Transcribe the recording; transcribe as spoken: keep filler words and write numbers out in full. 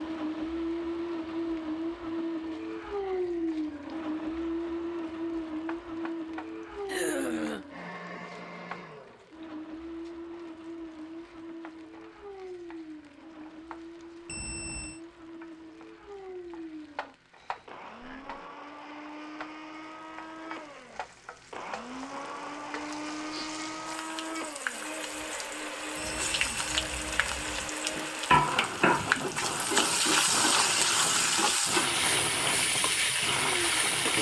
(no speech)